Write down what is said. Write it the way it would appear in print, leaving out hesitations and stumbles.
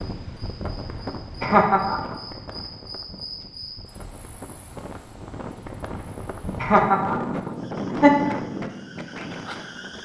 (no speech)